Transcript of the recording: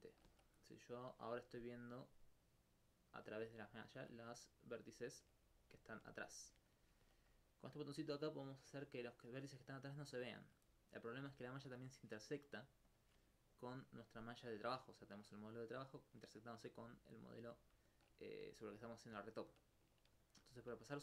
Si yo ahora estoy viendo a través de las mallas las vértices que están atrás. Con este botoncito acá podemos hacer que los vértices que están atrás no se vean. El problema es que la malla también se intersecta con nuestra malla de trabajo. O sea, tenemos el modelo de trabajo intersectándose con el modelo sobre el que estamos haciendo el retopo. Entonces, para pasar